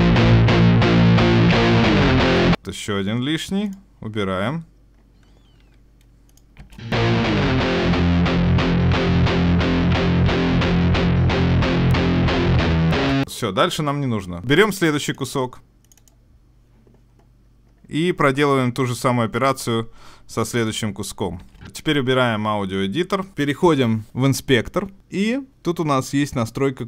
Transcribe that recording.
Еще один лишний. Убираем. Все, дальше нам не нужно. Берем следующий кусок. И проделываем ту же самую операцию со следующим куском. Теперь убираем аудиоэдитор. Переходим в инспектор. И тут у нас есть настройка